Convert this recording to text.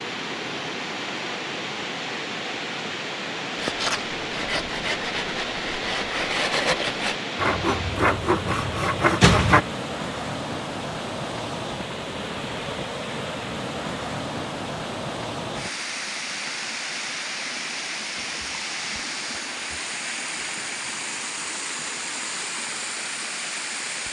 (no speech)